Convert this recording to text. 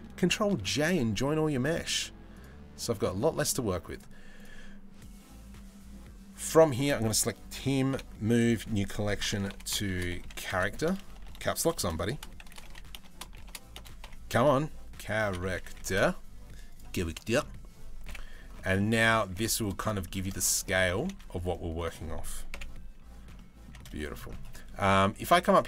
Control J and join all your mesh. So I've got a lot less to work with. From here, I'm going to select him, move new collection to character. Caps lock's on, buddy. Come on, character. And now this will kind of give you the scale of what we're working off. Beautiful. If I come up